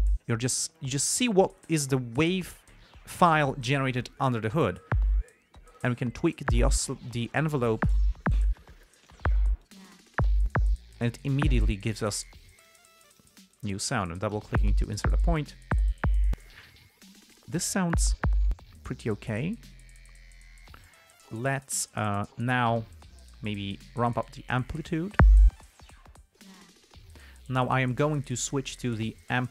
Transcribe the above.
You just see what is the wave file generated under the hood, and we can tweak the envelope, and it immediately gives us new sound. I'm double clicking to insert a point. This sounds pretty okay. Let's now maybe ramp up the amplitude. Now I am going to switch to the